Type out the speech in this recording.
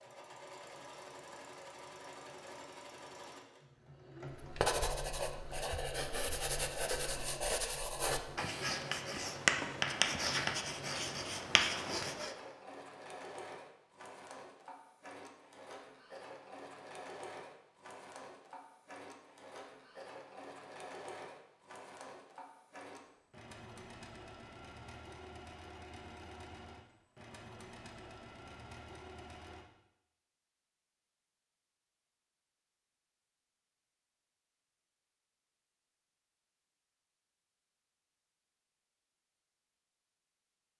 (no speech)